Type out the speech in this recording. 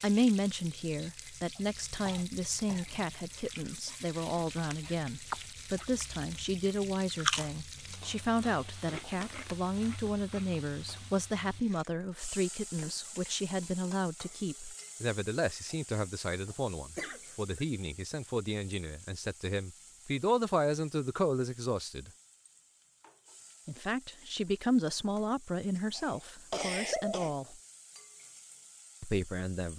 I may mention here that next time this same cat had kittens, they were all drowned again. But this time she did a wiser thing. She found out that a cat belonging to one of the neighbors was the happy mother of 3 kittens which she had been allowed to keep. Nevertheless, he seemed to have decided upon one. For that evening he sent for the engineer and said to him, "Feed all the fires until the coal is exhausted." In fact, she becomes a small opera in herself, chorus and all. Paper and Endeavor.